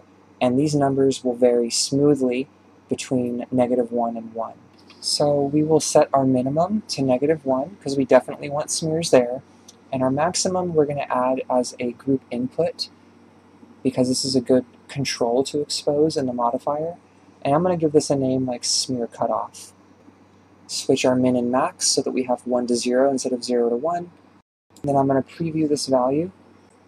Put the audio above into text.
And these numbers will vary smoothly between -1 and 1. So we will set our minimum to -1 because we definitely want smears there. And our maximum we're going to add as a group input because this is a good control to expose in the modifier. And I'm going to give this a name like smear cutoff. Switch our min and max so that we have 1 to 0 instead of 0 to 1. Then I'm going to preview this value